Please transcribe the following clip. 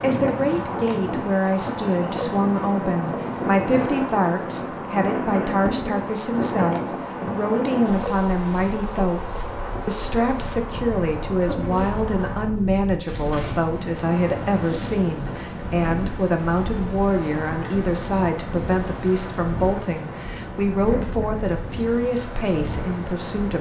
As the great gate where I stood swung open, my 50 Tharks, headed by Tarsh Tarkas himself, rode in upon their mighty Thoat, strapped securely to as wild and unmanageable a Thoat as I had ever seen, and, with a mounted warrior on either side to prevent the beast from bolting, we rode forth at a furious pace in pursuit of